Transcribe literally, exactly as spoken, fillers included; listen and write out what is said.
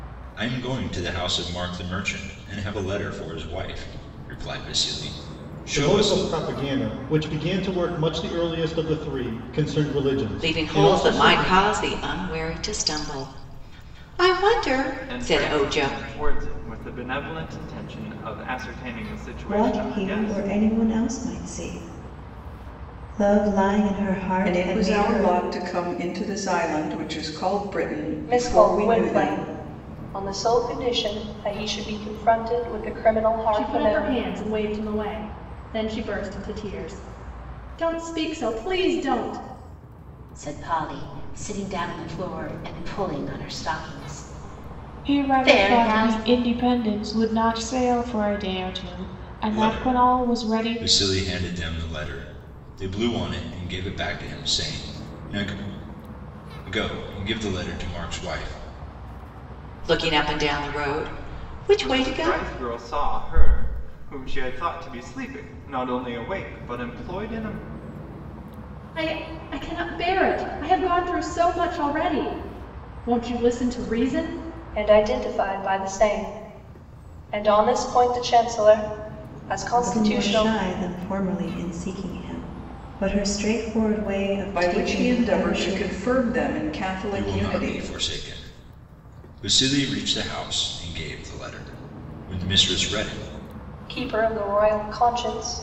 "I am going to the house of Mark the merchant, and have a letter for his wife," replied Vasily. The political propaganda, which began to work much the earliest of the three, concerned religions. Leaving holes that might cause the unwary to stumble. "I wonder," said Ojo, towards it with the benevolent intention of ascertaining the situation. What he or anyone else might see. Love lying in her heart, and it was our lot to come into this island, which is called Britain, Miss Gwynplaine, on the sole condition that he should be confronted with the criminal Harphanel. She put up her hands and waved him away. Then she burst into tears. "Don't speak so, please don't," said Polly, sitting down on the floor and pulling on her stockings. He rather thought his independence would not sail for a day or two, and letter. That when all was ready... Vasily handed them the letter. They blew on it and gave it back to him, saying, "Now go, go and give the letter to Mark's wife." Looking up and down the road, which way to go? The bright girl saw her, whom she had thought to be sleeping, not only awake, but employed in a... I, I cannot bear it. I have gone through so much already. Won't you listen to reason? And identified by the same. And on this point the Chancellor, as constitutional... more shy than formerly in seeking him, but her straightforward way of by which he endeavored to confirm them in Catholic unity. They will not be forsaken. Vasily reached the house and gave the letter. When the mistress read it, Keeper of the royal conscience,